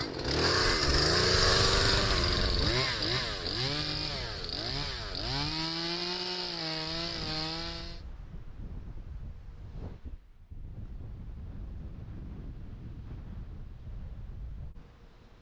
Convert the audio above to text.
(no speech)